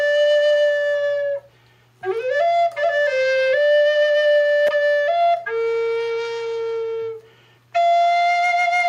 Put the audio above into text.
(no speech)